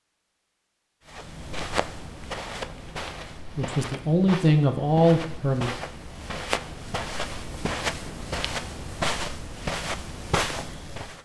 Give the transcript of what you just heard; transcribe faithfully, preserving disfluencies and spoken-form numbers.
which was the only thing of all her